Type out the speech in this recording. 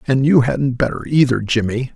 And you hadn't better either, Jimmy.